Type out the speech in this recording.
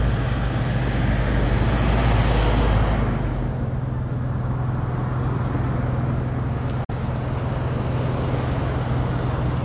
(no speech)